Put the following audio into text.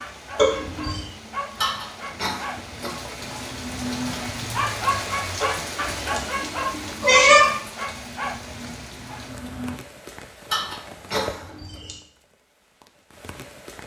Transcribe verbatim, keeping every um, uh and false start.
(no speech)